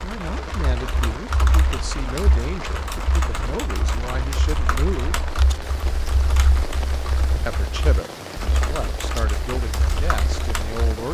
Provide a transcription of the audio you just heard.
Why not? Demanded Peter. He could see no danger, could think of no reason why he shouldn't move. After Chibit and his wife started building their nest in the old